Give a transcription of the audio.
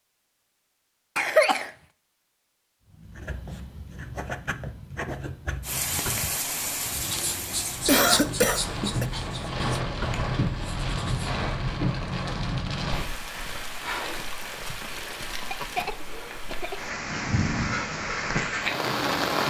(no speech)